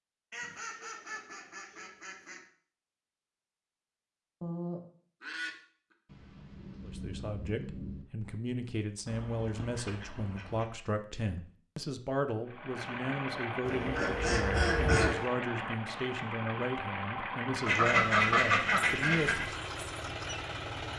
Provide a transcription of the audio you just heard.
Was this object and communicated Sam Weller's message when the clock struck 10. Mrs. Bartle was unanimously voted into the chair, Mrs. Rogers being stationed on her right hand, and Mrs. Ryan on the left.